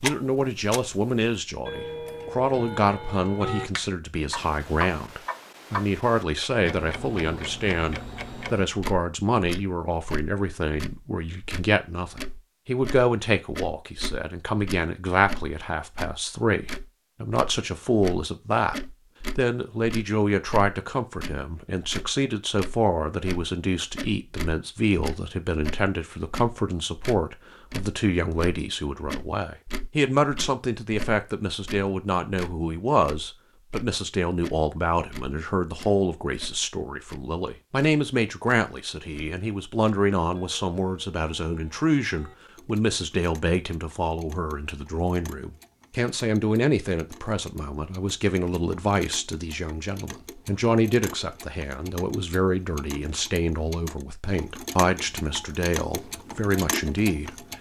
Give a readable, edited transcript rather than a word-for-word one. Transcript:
You don't know what a jealous woman is, Johnny. Cradle had got upon what he considered to be his high ground. I need hardly say that I fully understand that as regards money, you are offering everything where you can get nothing. He would go and take a walk, he said, and come again exactly at 3:30. I'm not such a fool as of that. Then Lady Julia tried to comfort him, and succeeded so far that he was induced to eat the mince veal that had been intended for the comfort and support of the 2 young ladies who had run away. He had muttered something to the effect that Mrs. Dale would not know who he was, but Mrs. Dale knew all about him and had heard the whole of Grace's story from Lily. "My name is Major Grantley," said he, and he was blundering on with some words about his own intrusion when Mrs. Dale begged him to follow her into the drawing-room. "Can't say I'm doing anything at the present moment. I was giving a little advice to these young gentlemen." And Johnny did accept the hand, though it was very dirty and stained all over with paint. "Obliged to Mr. Dale, very much indeed.